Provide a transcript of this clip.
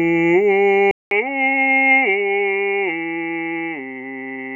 (no speech)